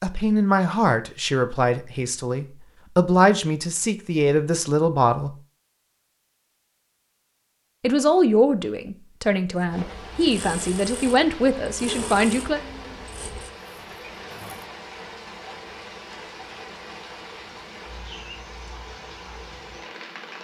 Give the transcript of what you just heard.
"A pain in my heart," she replied hastily, "obliged me to seek the aid of this little bottle." "It was all your doing," turning to Anne. "He fancied that if you went with us, he should find you